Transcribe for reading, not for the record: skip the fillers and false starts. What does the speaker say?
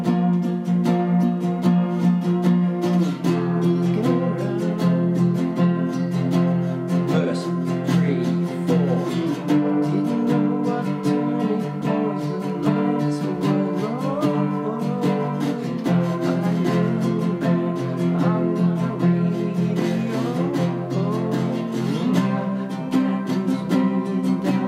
(no speech)